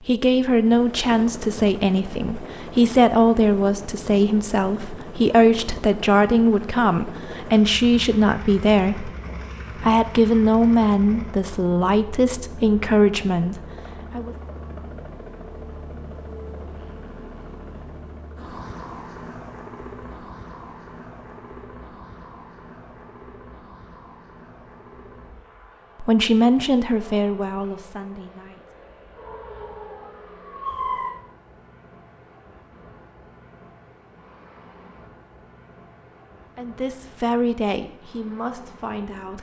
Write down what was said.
He gave her no chance to say anything. He said all there was to say himself. He urged that Jardine would come, and she should not be there. I had given no man the slightest encouragement. When she mentioned her farewell of Sunday night, and this very day he must find out